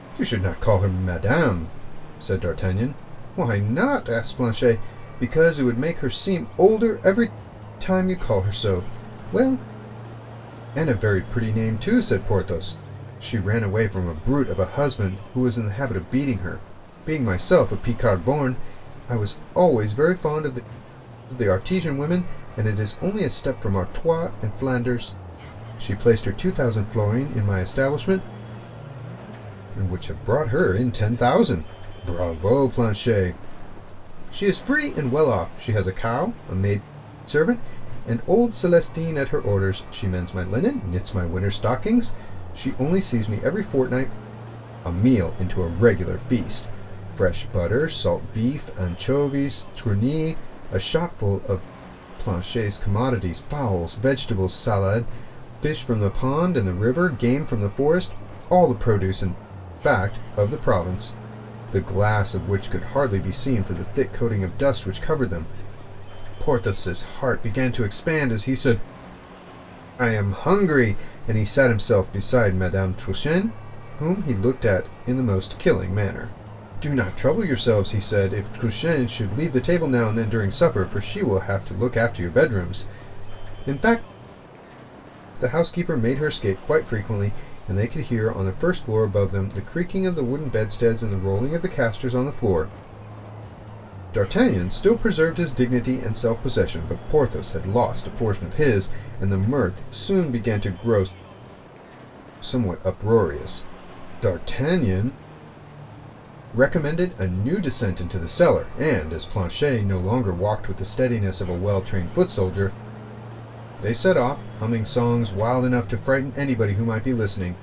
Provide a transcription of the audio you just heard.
You should not call her Madame, said D'Artagnan. Why not? asked Planchet. Because it would make her seem older every time you call her so. Well, and a very pretty name too, said Porthos. She ran away from a brute of a husband who was in the habit of beating her. Being myself a Picard born, I was always very fond of the artesian women, and it is only a step from Artois and Flanders. She placed her 2,000 florins in my establishment, and which have brought her in 10,000. Bravo, Planchet! She is free and well off. She has a cow, a maid servant, and old Celestine at her orders. She mends my linen, knits my winter stockings. She only sees me every fortnight, a meal into a regular feast. Fresh butter, salt beef, anchovies, tournées, a shopful of Planchet's commodities, fowls, vegetables, salad, fish from the pond and the river, game from the forest, all the produce, in fact, of the province, the glass of which could hardly be seen for the thick coating of dust which covered them. Porthos's heart began to expand as he said, I am hungry, and he sat himself beside Madame Truchen, whom he looked at in the most killing manner. Do not trouble yourselves, he said, if Truchen should leave the table now and then during supper, for she will have to look after your bedrooms. In fact, the housekeeper made her escape quite frequently, and they could hear on the first floor above them the creaking of the wooden bedsteads and the rolling of the castors on the floor. D'Artagnan still preserved his dignity and self-possession, but Porthos had lost a portion of his, and the mirth soon began to grow somewhat uproarious. D'Artagnan recommended a new descent into the cellar, and, as Planchet no longer walked with the steadiness of a well-trained foot soldier, they set off, humming songs wild enough to frighten anybody who might be listening.